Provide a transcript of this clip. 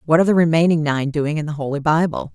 What are the remaining 9 doing in the Holy Bible?